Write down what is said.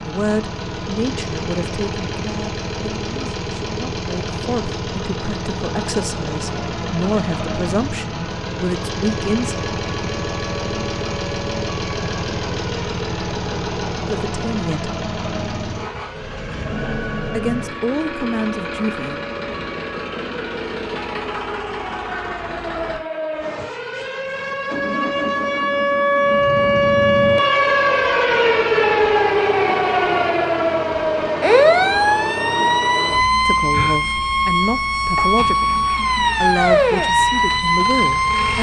The word nature would have taken care that the reason should not break forth into practical exercise, nor have the presumption, with its weak insight. Of attaining it. Against all the commands of duty, ethical love, and not pathological, a love which is seated in the will,